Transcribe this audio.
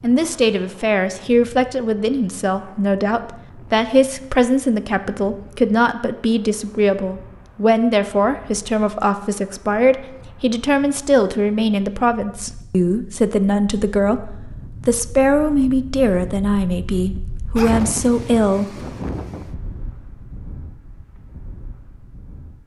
In this state of affairs, he reflected within himself, no doubt, that his presence in the capital could not but be disagreeable. When, therefore, his term of office expired, he determined still to remain in the province. "You," said the nun to the girl, "the sparrow may be dearer than I may be, who am so ill."